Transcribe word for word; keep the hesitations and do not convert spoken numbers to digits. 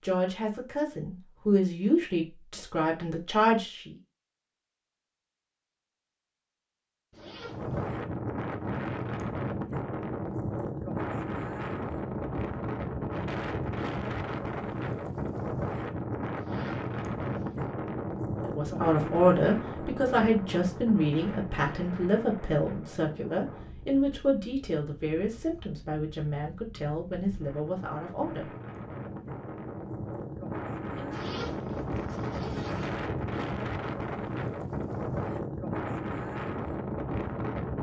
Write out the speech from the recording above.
George has a cousin, who is usually described in the charge sheet. Was out of order because I had just been reading a patent liver pill circular in which were detailed the various symptoms by which a man could tell when his liver was out of order.